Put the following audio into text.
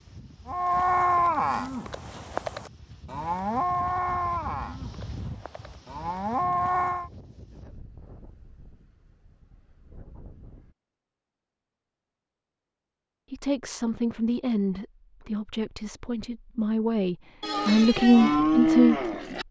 He takes something from the end. The object is pointed my way. I'm looking into